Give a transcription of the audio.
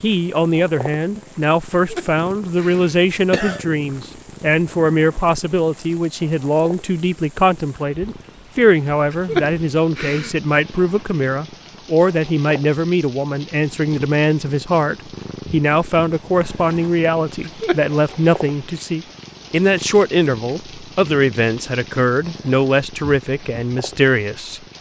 He, on the other hand, now first found the realization of his dreams, and for a mere possibility which he had long too deeply contemplated, fearing, however, that in his own case it might prove a chimera, or that he might never meet a woman answering the demands of his heart, he now found a corresponding reality that left nothing to seek. In that short interval, other events had occurred, no less terrific and mysterious.